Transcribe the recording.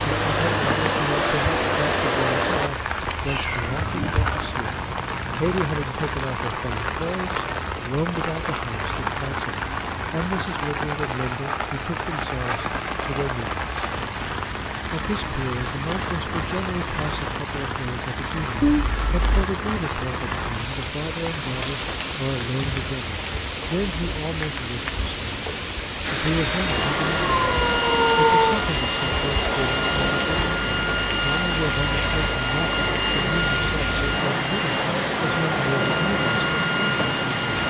Katie, having taken off her fine clothes, roamed about the house in concert, and Mrs. Woodward and Linda betook themselves to their meetings. At this period, the Marshals would generally pass a couple of days at the Deanery, but for the greater part of the time, the father and daughter were alone together. Then he almost wished to sleep. If he was not happy, but the second of September came Mama was on the trip and nothing, but he himself so much better as not to be able to